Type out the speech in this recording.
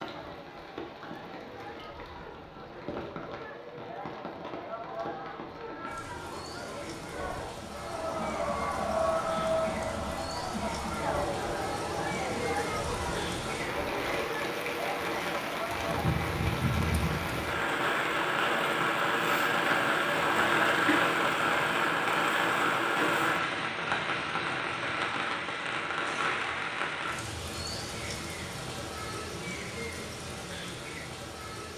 (no speech)